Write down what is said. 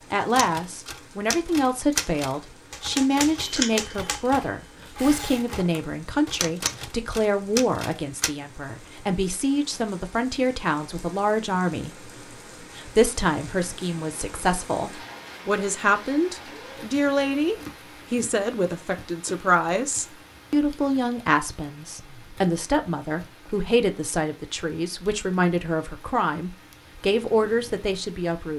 At last, when everything else had failed, she managed to make her brother, who was king of the neighboring country, declare war against the emperor and besiege some of the frontier towns with a large army. This time her scheme was successful. "What has happened, dear lady?" he said with affected surprise. Beautiful young aspens, and the stepmother, who hated the sight of the trees, which reminded her of her crime, gave orders that they should be uprooted.